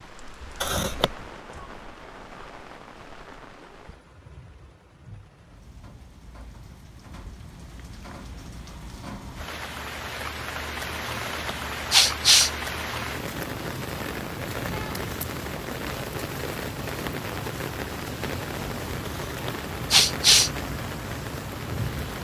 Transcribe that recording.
(no speech)